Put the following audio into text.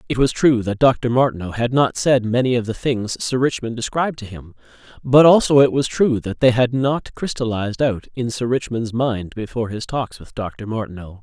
It was true that Dr. Martineau had not said many of the things Sir Richmond described to him, but also it was true that they had not crystallized out in Sir Richmond's mind before his talks with Dr. Martineau.